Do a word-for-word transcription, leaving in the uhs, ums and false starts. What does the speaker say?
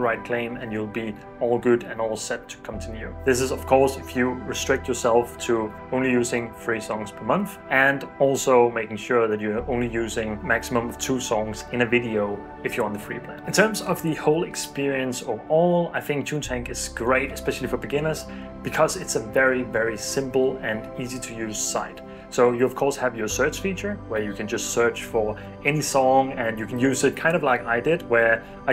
right claim and you'll be all good and all set to continue. This is of course if you restrict yourself to only using three songs per month, and also making sure that you're only using maximum of two songs in a video if you're on the free plan. In terms of the whole experience overall, I think TuneTank is great, especially for beginners, because it's a very very simple and easy to use site. So you of course have your search feature where you can just search for any song, and you can use it kind of like I did, where I